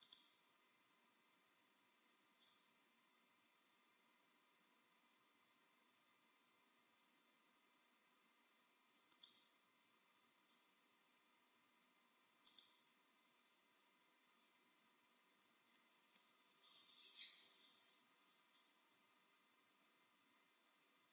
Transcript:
(no speech)